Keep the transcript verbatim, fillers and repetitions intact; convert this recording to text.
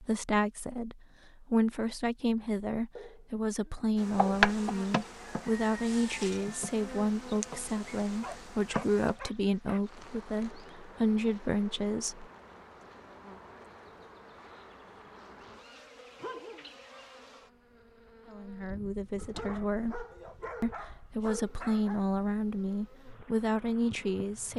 The stag said, "When first I came hither, it was a plain all around me, without any trees save one oak sapling, which grew up to be an oak with a hundred branches. Telling her who the visitors were. It was a plain all around me, without any trees